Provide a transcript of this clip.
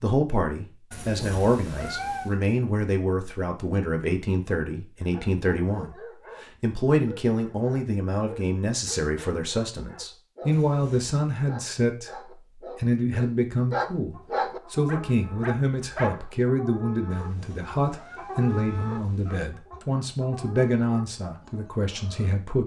The whole party, as now organized, remained where they were throughout the winter of 1830 and 1831, employed in killing only the amount of game necessary for their sustenance. Meanwhile, the sun had set and it had become cool, so the king, with the hermit's help, carried the wounded man into the hut and laid him on the bed, once more to beg an answer to the questions he had put.